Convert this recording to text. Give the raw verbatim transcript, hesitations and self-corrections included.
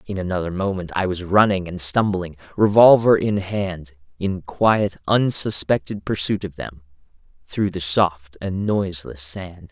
In another moment, I was running and stumbling, revolver in hand, in quiet, unsuspected pursuit of them, through the soft and noiseless sand.